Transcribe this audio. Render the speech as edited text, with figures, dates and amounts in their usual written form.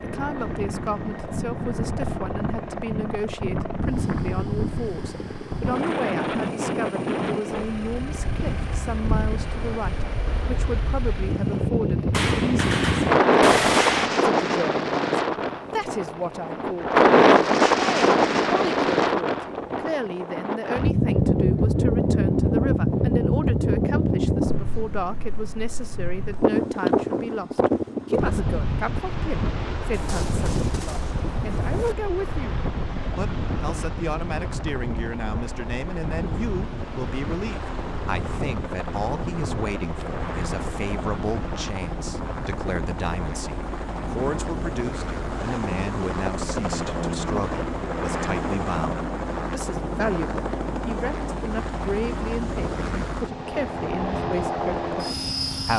The climb up the escarpment itself was a stiff one and had to be negotiated principally on all fours, but on the way up I discovered that there was an enormous cleft some miles to the right, which would probably have afforded easy That is what I call Clearly then, the only thing to do was to return to the river, and in order to accomplish this before dark, it was necessary that no time should be lost. "You must go and comfort him," said Tansa, "and I will go with you." "But I'll set the automatic steering gear now, Mr. Naaman, and then you will be relieved." "I think that all he is waiting for is a favorable chance," declared the Diamond Seeker. Cords were produced, and the man who had now ceased to struggle was tightly bound. "This is valuable." He wrapped the nut bravely in paper and put it carefully in his waistcoat pocket.